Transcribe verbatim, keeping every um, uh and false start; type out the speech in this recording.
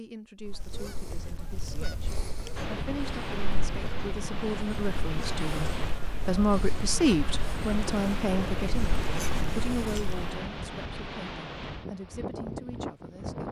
He introduced the two figures into his sketch, and finished up the landscape with a subordinate reference to them, as Margaret perceived when the time came for getting up, putting away water and scraps of paper, and exhibiting to each other their sketches.